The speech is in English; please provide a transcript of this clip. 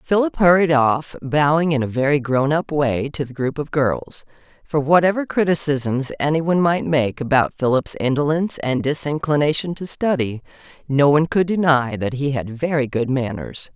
Philip hurried off, bowing in a very grown-up way to the group of girls. For whatever criticisms anyone might make about Philip's indolence and disinclination to study, no one could deny that he had very good manners.